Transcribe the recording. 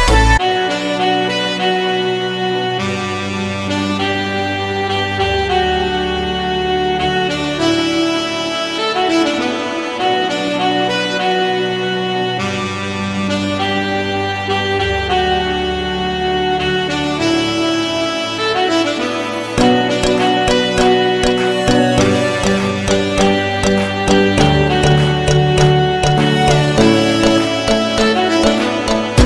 (no speech)